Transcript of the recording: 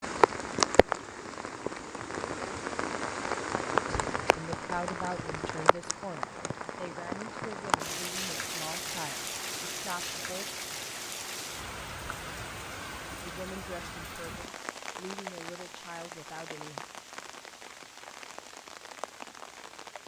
In the crowd-about them turned this corner. They ran into a woman leading a small child. She stopped both. The woman dressed in turban, leading a little child without any